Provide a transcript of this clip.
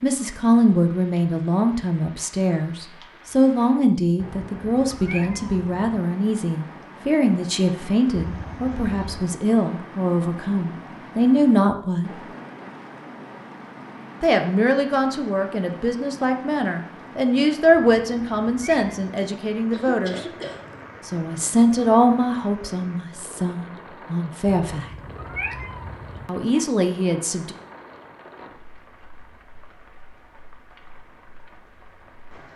Mrs. Collingwood remained a long time upstairs, so long indeed that the girls began to be rather uneasy, fearing that she had fainted, or perhaps was ill or overcome. They knew not what. "They have merely gone to work in a business-like manner, and used their wits and common sense in educating the voters." So I centered all my hopes on my son, on Fairfax. How easily he had subdued